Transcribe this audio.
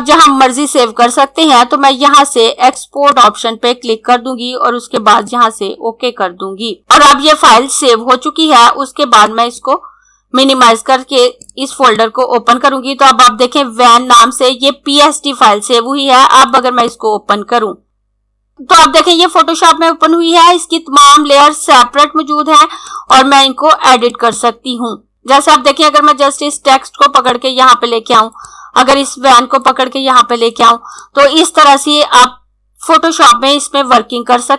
जहां मर्जी सेव कर सकते हैं। तो मैं यहाँ से एक्सपोर्ट ऑप्शन पे क्लिक कर दूंगी और उसके बाद यहाँ से ओके कर दूंगी और अब ये फाइल सेव हो चुकी है। उसके बाद मैं इसको मिनिमाइज करके इस फोल्डर को ओपन करूंगी तो अब आप देखें वैन नाम से ये PST फाइल सेव हुई है। अब अगर मैं इसको ओपन करूं तो आप देखें ये फोटोशॉप में ओपन हुई है। इसकी तमाम लेयर सेपरेट मौजूद हैं और मैं इनको एडिट कर सकती हूँ। जैसे आप देखें अगर मैं जस्ट इस टेक्स्ट को पकड़ के यहाँ पे लेके आऊं, अगर इस वैन को पकड़ के यहाँ पे लेके आऊं तो इस तरह से आप फोटोशॉप में इसमें वर्किंग कर सकते